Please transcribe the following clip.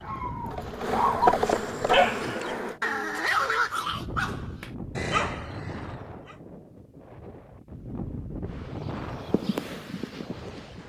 (no speech)